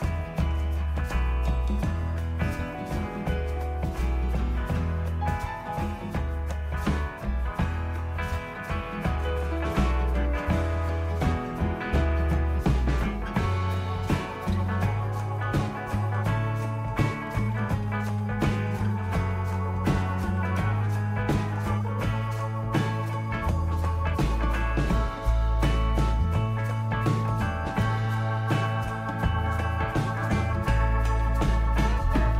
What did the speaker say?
(no speech)